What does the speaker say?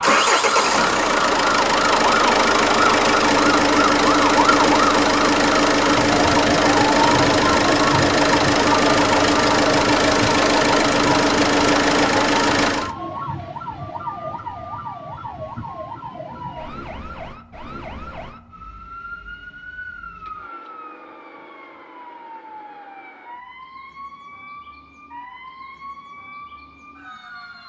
(no speech)